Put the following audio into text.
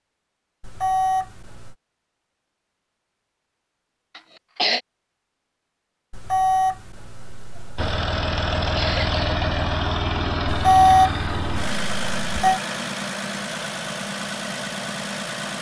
(no speech)